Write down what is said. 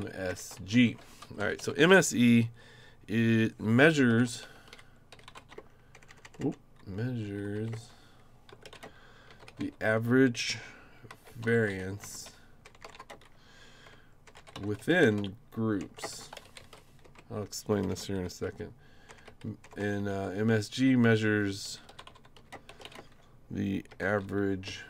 MSG. All right, so MSE, it measures the average variance within groups. I'll explain this here in a second. And MSG measures the average